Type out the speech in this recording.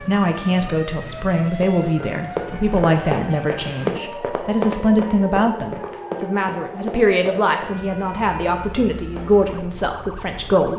Now I can't go till spring, but they will be there. For people like that never change. That is the splendid thing about them. Of Mazarin at a period of life when he had not had the opportunity of gorging himself with French gold.